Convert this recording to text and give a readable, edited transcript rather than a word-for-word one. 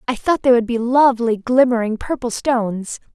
I thought they would be lovely glimmering purple stones.